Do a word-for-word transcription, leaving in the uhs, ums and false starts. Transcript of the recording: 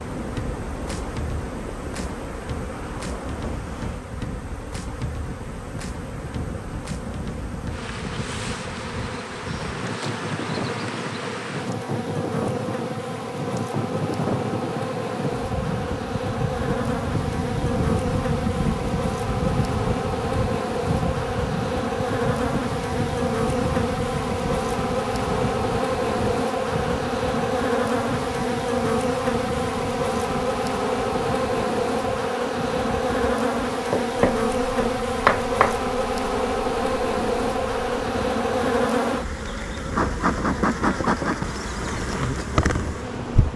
(no speech)